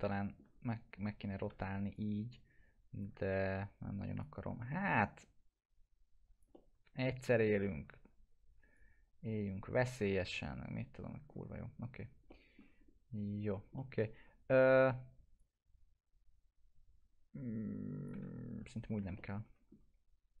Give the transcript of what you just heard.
talán meg kéne rotálni így, de nem nagyon akarom. Hát, egyszer élünk. Éljünk veszélyesen, mit tudom, kurva jó, oké. Jó, oké. Szerintem úgy nem kell.